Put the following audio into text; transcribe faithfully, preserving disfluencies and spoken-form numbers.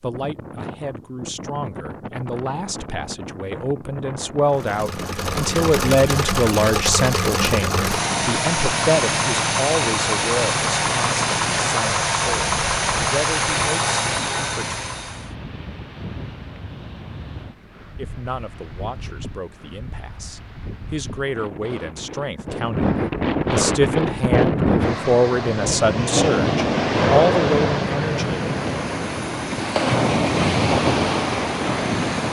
The light ahead grew stronger, and the last passageway opened and swelled out until it led into a large central chamber. The empathetic was always aware of this constantly silent soul, whether he hopes to be comforted. If none of the watchers broke the impasse, his greater weight and strength counted. The stiffened hand moving forward in a sudden surge, all the waiting energy